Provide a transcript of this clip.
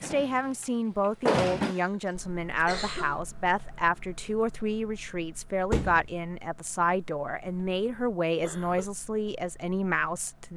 Next day, having seen both the old and young gentlemen out of the house, Beth, after 2 or 3 retreats, fairly got in at the side door and made her way as noiselessly as any mouse to